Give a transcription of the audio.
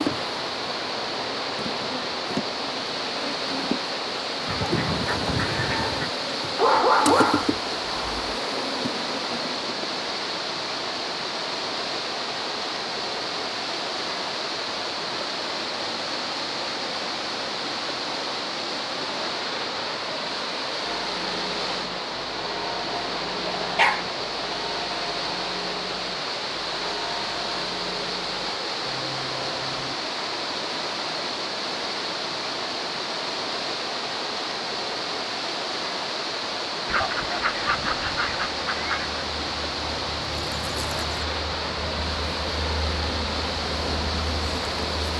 (no speech)